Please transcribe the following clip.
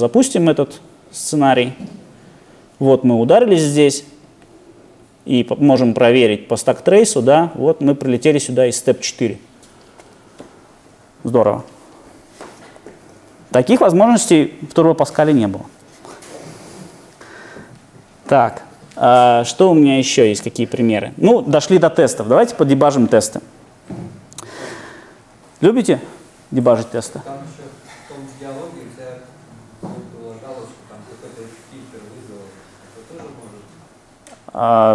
Запустим этот сценарий. Вот мы ударились здесь. И можем проверить по стак-трейсу, да, вот мы прилетели сюда из степ 4. Здорово. Таких возможностей в Turbo Pascal не было. Так, что у меня еще есть, какие примеры? Ну, дошли до тестов. Давайте подебажим тесты. Любите дебажить тесты? Там еще в том диалоге у тебя была галочка, там какой-то фильтр вызвал. Это тоже может?